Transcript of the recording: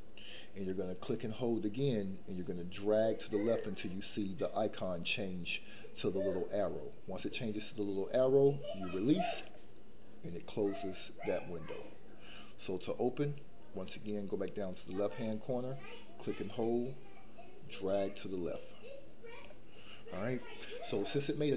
And you're going to click and hold again, and you're going to drag to the left until you see the icon change to the little arrow. Once it changes to the little arrow, you release, and it closes that window. So to open, once again, go back down to the left-hand corner, click and hold, drag to the left. All right, so since it made